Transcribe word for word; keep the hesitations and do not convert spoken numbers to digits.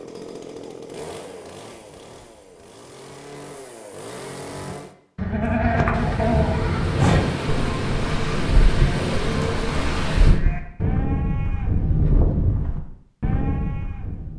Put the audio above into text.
(no speech)